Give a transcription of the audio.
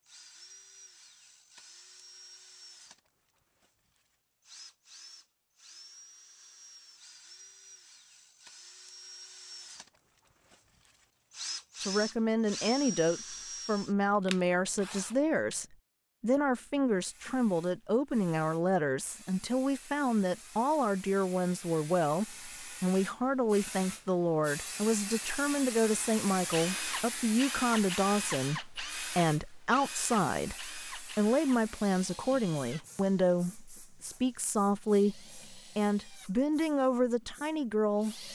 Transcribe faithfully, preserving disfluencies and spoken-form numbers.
To recommend an antidote for mal de mer such as theirs. Then our fingers trembled at opening our letters until we found that all our dear ones were well, and we heartily thanked the Lord. I was determined to go to Saint Michael, up the Yukon to Dawson, and outside, and laid my plans accordingly. Window, speak softly, and bending over the tiny girl